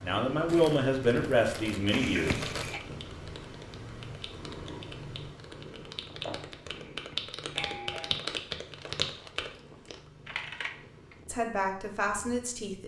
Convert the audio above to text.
Now that my Wilma has been at rest these many years, head back to fasten its teeth